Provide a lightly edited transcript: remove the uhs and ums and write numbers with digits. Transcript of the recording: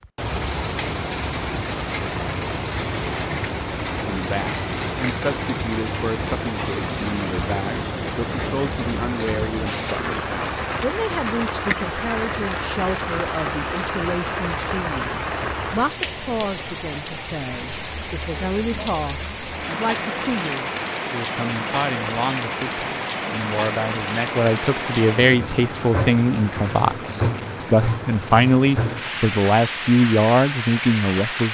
and back, and substituted for a sucking-fitted feet or back, though controlled to the unwary when struck. When they had reached the comparative shelter of the interlacing trees, Moffatt paused again to say, "If we're going to talk, I'd like to see you." He was coming trotting along the footpath, and wore about his neck what I took to be a very tasteful thing in cravats, discussed, and finally, for the last few yards, making a reckless